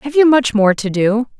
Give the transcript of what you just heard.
Have you much more to do?